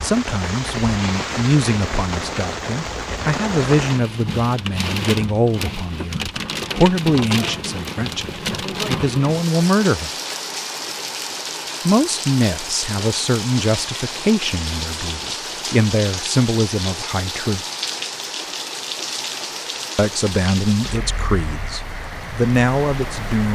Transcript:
Sometimes, when musing upon this doctrine, I have a vision of the God-man getting old upon the earth, horribly anxious and wretched, because no one will murder him. Most myths have a certain justification in their beauty, in their symbolism of high truth. Abandon its creeds. The knell of its doom